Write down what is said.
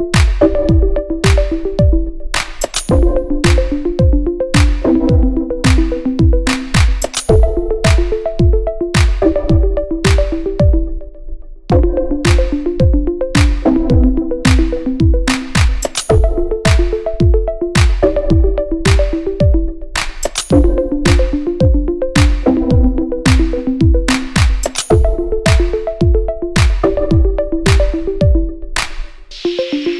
(no speech)